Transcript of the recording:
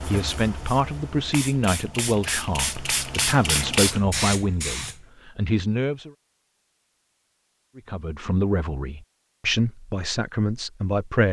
He has spent part of the preceding night at the Welsh Harp, the tavern spoken of by Wingate, and his nerves are recovered from the revelry. By sacraments and by prayer